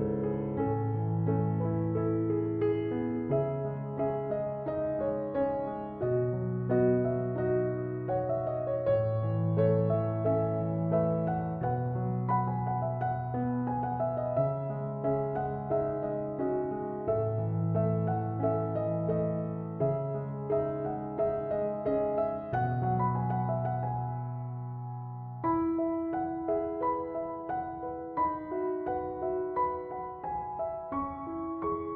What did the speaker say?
(no speech)